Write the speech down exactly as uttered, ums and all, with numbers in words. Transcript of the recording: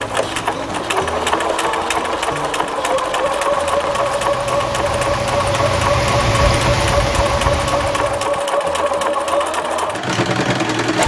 (no speech)